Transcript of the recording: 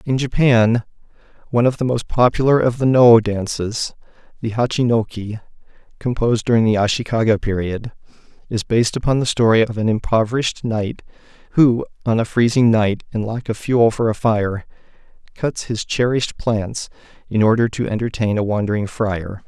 In Japan, one of the most popular of the No dances, the Hachinoki, composed during the Ashikaga period, is based upon the story of an impoverished knight who, on a freezing night and lack of fuel for a fire, cuts his cherished plants in order to entertain a wandering friar.